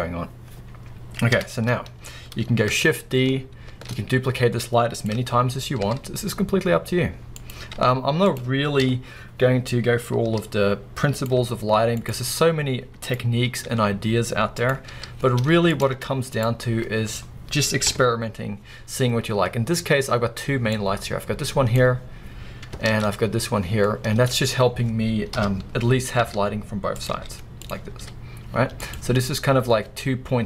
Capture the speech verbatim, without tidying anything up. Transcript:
going on. Okay, so now you can go Shift D, you can duplicate this light as many times as you want. This is completely up to you. Um, I'm not really going to go through all of the principles of lighting because there's so many techniques and ideas out there, but really what it comes down to is just experimenting, seeing what you like. In this case, I've got two main lights here. I've got this one here, and I've got this one here, and that's just helping me um, at least have lighting from both sides, like this, right? So this is kind of like two point